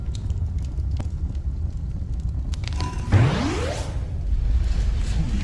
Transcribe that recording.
(no speech)